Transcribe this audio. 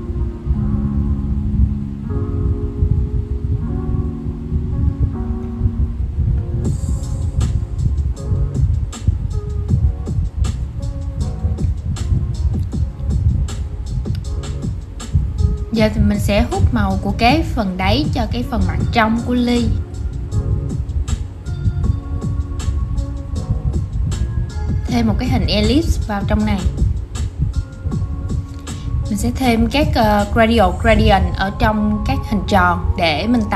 Giờ thì mình sẽ hút màu của cái phần đáy cho cái phần mặt trong của ly. Thêm một cái hình ellipse vào trong này. Mình sẽ thêm các gradient ở trong các hình tròn để mình